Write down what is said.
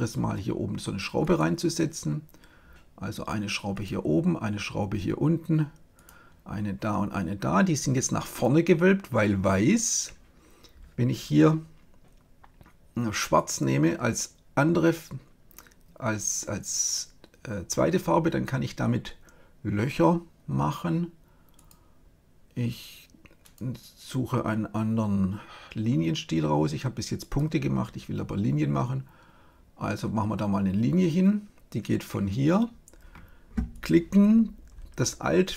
Mal hier oben so eine Schraube reinzusetzen. Also eine Schraube hier oben, eine Schraube hier unten, eine da und eine da. Die sind jetzt nach vorne gewölbt, weil weiß, wenn ich hier schwarz nehme als zweite Farbe, dann kann ich damit Löcher machen. Ich suche einen anderen Linienstil raus. Ich habe bis jetzt Punkte gemacht, ich will aber Linien machen. Also machen wir da mal eine Linie hin. Die geht von hier. Klicken, das Alt